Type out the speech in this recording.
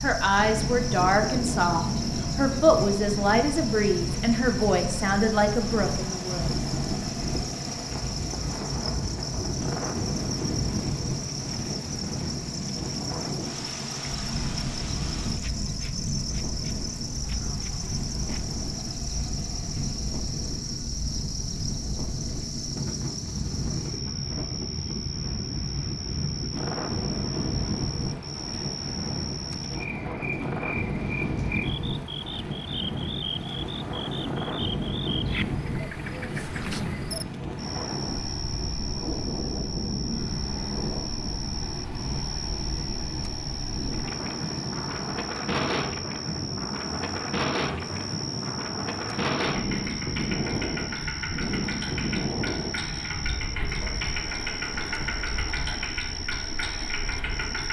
Her eyes were dark and soft. Her foot was as light as a breeze, and her voice sounded like a brook in the woods.